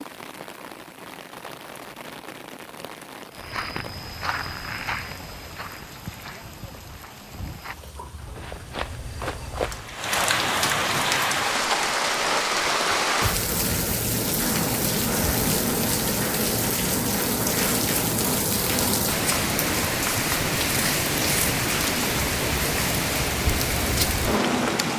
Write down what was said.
(no speech)